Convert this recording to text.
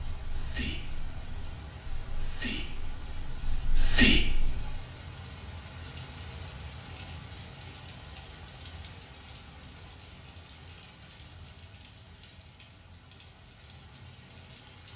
C.